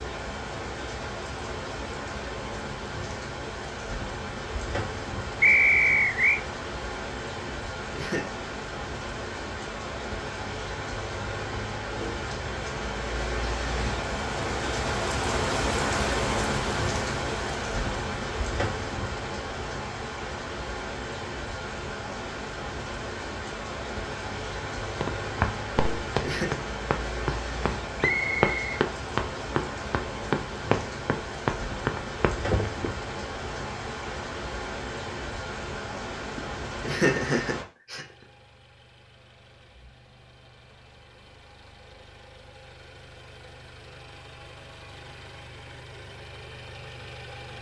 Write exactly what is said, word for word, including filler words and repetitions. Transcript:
(no speech)